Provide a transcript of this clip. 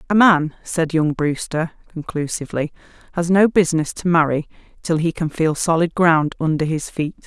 "A man," said young Brewster conclusively, "has no business to marry till he can feel solid ground under his feet."